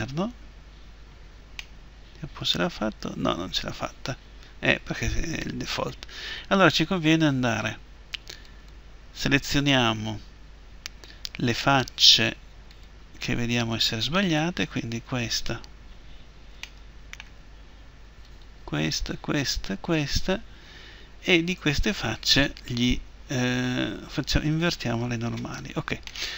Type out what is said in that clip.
E poi se l'ha fatto? No, non ce l'ha fatta, perché è il default. Allora ci conviene andare, selezioniamo le facce che vediamo essere sbagliate, quindi questa, e di queste facce invertiamo le normali. Ok,